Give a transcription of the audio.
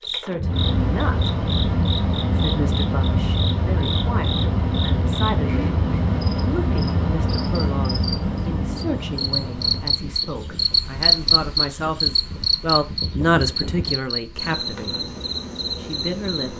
"Certainly not," said Mr. Bunch, very quietly and decidedly, looking at Mr. Furlong in a searching way as he spoke. "I hadn't thought of myself as well, not as particularly captivating." She bit her lip.